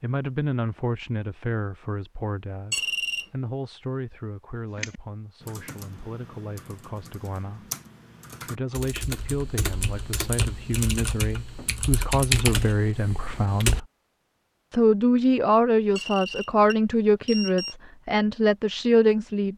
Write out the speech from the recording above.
It might have been an unfortunate affair for his poor dad, and the whole story threw a queer light upon the social and political life of Costaguana. The desolation appealed to him like the sight of human misery, whose causes are varied and profound. So do ye order yourselves according to your kindreds, and let the shielding sleep,